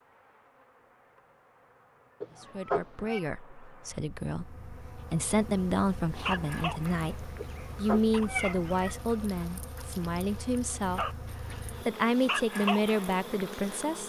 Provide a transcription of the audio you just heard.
Heard our prayer, said the girl, and sent them down from heaven in the night. You mean, said the wise old man, smiling to himself, that I may take the mirror back to the princess?